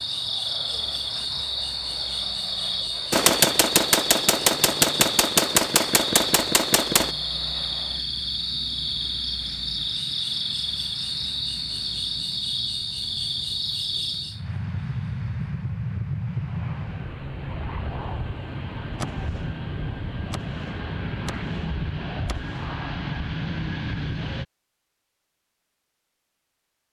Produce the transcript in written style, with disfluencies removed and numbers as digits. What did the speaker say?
(no speech)